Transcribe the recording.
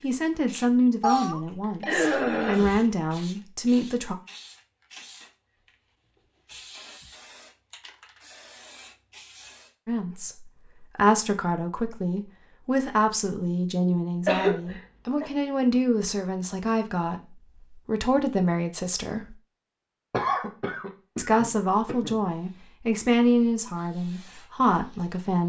He scented some new development at once and ran down to meet the troll. Asked Ricardo quickly, with absolutely genuine anxiety. "And what can anyone do with servants like I've got?" retorted the married sister. Gusts of awful joy expanding in his heart and hot like a fan.